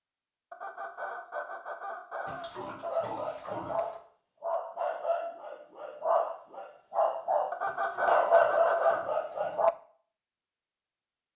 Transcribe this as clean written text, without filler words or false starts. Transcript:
(no speech)